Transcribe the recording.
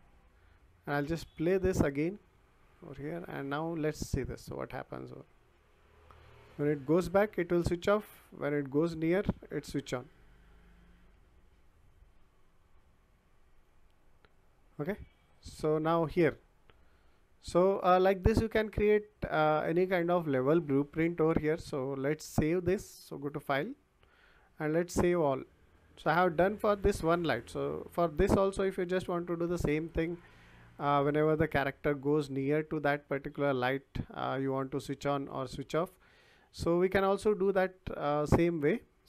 And I'll just play this again over here, and now let's see this. So what happens when it goes back, it will switch off. When it goes near, it switch on. Okay, so now here, so like this you can create any kind of level blueprint over here. So let's save this. So go to file and let's save all. So I have done for this one light. So for this also, if you just want to do the same thing, whenever the character goes near to that particular light, you want to switch on or switch off, so we can also do that same way.